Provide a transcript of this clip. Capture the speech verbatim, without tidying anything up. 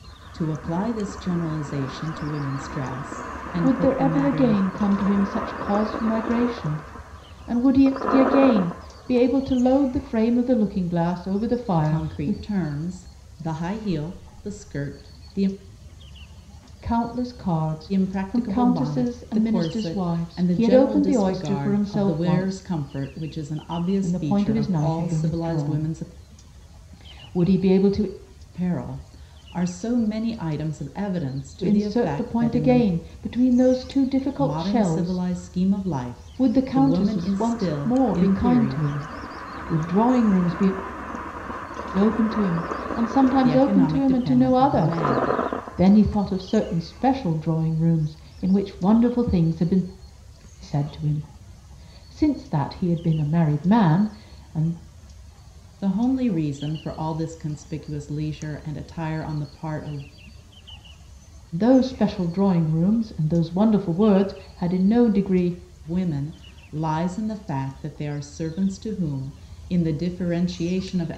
To apply this generalization to women's dress, and would there ever again come to him such cause for migration? And would he again be able to load the frame of the looking-glass over the fire? Concrete terms, the high heel, the skirt, the countless cards, the impracticable from countesses bonnet, and ministers' wives. And the he had opened the oyster for himself of the wearer's comfort, which is an obvious the feature point of, his of all civilized women's Would he be able to apparel? Are so many items of evidence to, to the insert effect the point again between those two difficult modern shells. Civilized scheme of life, would the countess once more be kind to him? Would drawing rooms be open to him, and sometimes open to him and to no other? Then he thought of certain special drawing rooms in which wonderful things had been said to him. Since that he had been a married man, and the homely reason for all this conspicuous leisure and attire on the part of those special drawing rooms and those wonderful words had in no degree women lies in the fact that they are servants to whom, in the differentiation of